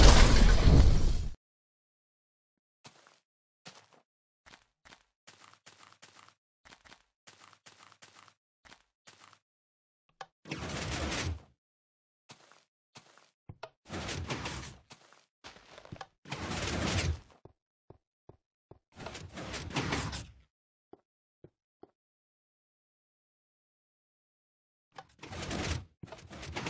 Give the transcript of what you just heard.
(no speech)